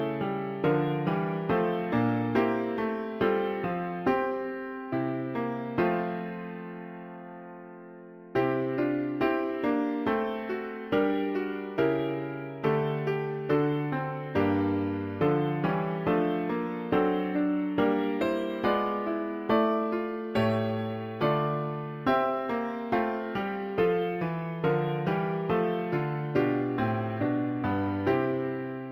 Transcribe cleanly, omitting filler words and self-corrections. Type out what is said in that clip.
(no speech)